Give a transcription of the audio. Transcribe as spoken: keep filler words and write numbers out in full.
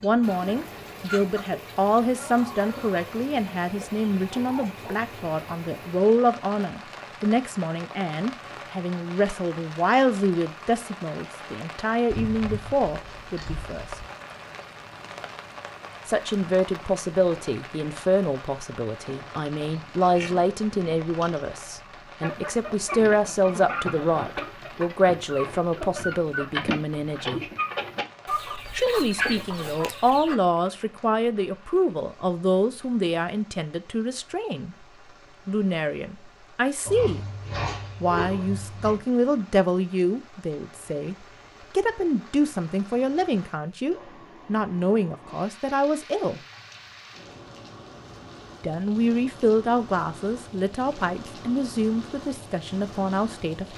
One morning, Gilbert had all his sums done correctly and had his name written on the blackboard on the roll of honor. The next morning, Anne, having wrestled wildly with decimals the entire evening before, would be first. Such inverted possibility, the infernal possibility, I mean, lies latent in every one of us, and except we stir ourselves up to the right, will gradually from a possibility become an energy. Generally speaking, though, all laws require the approval of those whom they are intended to restrain. Lunarian: I see. Why, you skulking little devil, you, they would say. Get up and do something for your living, can't you? Not knowing, of course, that I was ill. Done, we refilled our glasses, lit our pipes, and resumed the discussion upon our state of